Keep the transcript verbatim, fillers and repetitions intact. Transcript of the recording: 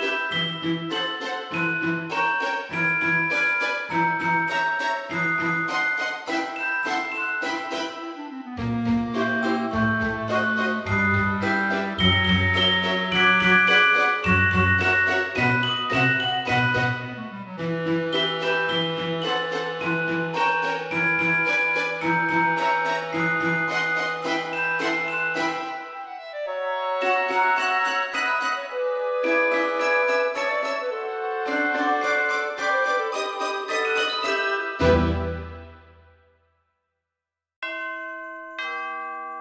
(no speech)